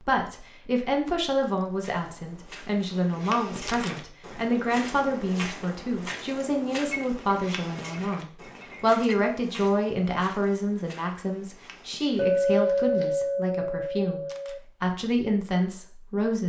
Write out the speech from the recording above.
But if M. Fauchelevent was absent and Gillenormand was present, and the grandfather beamed for two, she was in unison with Father Gillenormand. While he erected joy into aphorisms and maxims, she exhaled goodness like a perfume. After the incense, roses.